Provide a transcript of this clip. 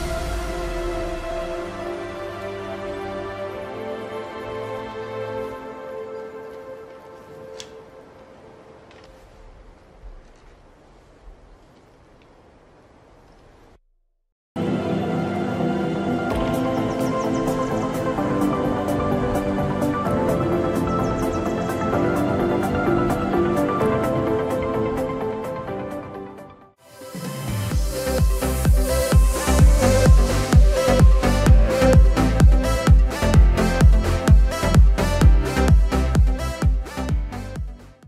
(no speech)